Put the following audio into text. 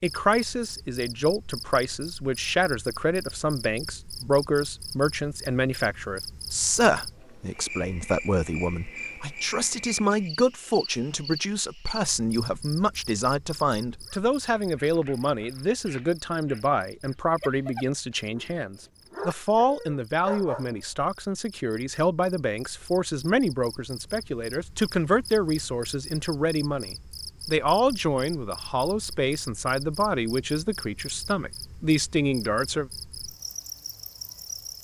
A crisis is a jolt to prices which shatters the credit of some banks, brokers, merchants, and manufacturers. "Sir," explained that worthy woman, "I trust it is my good fortune to produce a person you have much desired to find." To those having available money, this is a good time to buy, and property begins to change hands. The fall in the value of many stocks and securities held by the banks forces many brokers and speculators to convert their resources into ready money. They all join with a hollow space inside the body, which is the creature's stomach. These stinging darts are